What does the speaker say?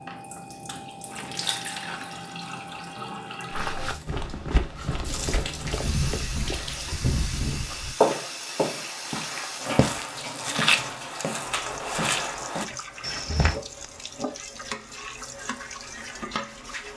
(no speech)